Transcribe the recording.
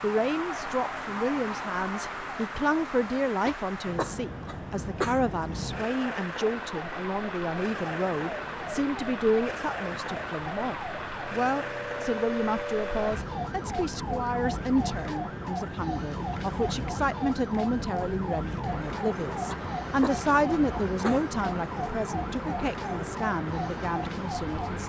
The reins dropped from William's hands. He clung for dear life onto his seat, as the caravan, swaying and jolting along the uneven road, seemed to be doing its utmost to fling him off. "Well," said William after a pause, "let's be squires in turn." There was a pango, of which excitement had momentarily rendered him oblivious, and deciding that there was no time like the present, took a cake from the stand and began to consume it in